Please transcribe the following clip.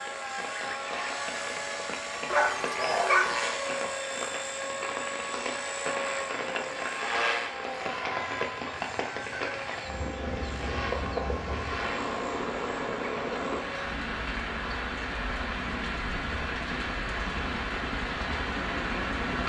(no speech)